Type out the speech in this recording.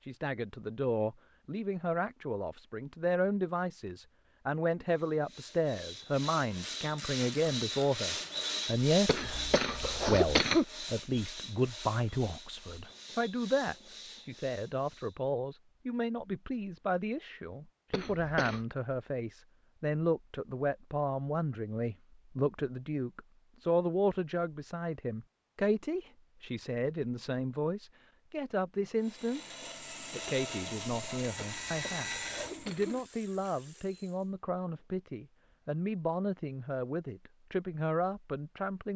She staggered to the door, leaving her actual offspring to their own devices, and went heavily up the stairs, her mind scampering again before her. And yet, well, at least goodbye to Oxford. "If I do that," she said, after a pause, "you may not be pleased by the issue." She put a hand to her face, then looked at the wet palm wonderingly, looked at the Duke, saw the water jug beside him. "Katy," she said in the same voice, "get up this instant." But Katy did not hear her. "My hat." She did not see love taking on the crown of pity, and me bonneting her with it, tripping her up and trampling